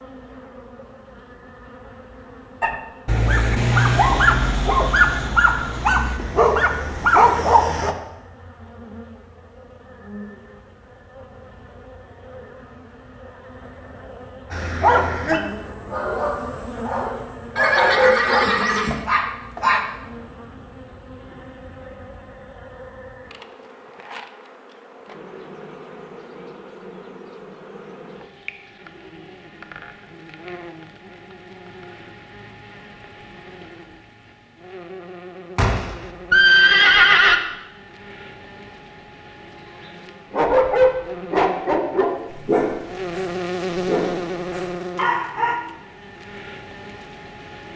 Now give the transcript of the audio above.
(no speech)